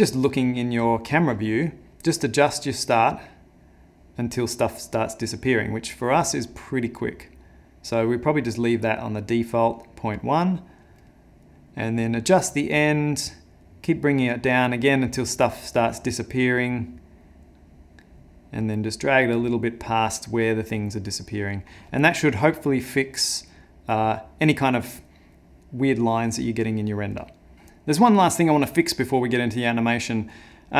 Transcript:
Just looking in your camera view, just adjust your start until stuff starts disappearing, which for us is pretty quick. So we probably just leave that on the default 0.1 and then adjust the end, keep bringing it down again until stuff starts disappearing, and then just drag it a little bit past where the things are disappearing. And that should hopefully fix any kind of weird lines that you're getting in your render. There's one last thing I want to fix before we get into the animation.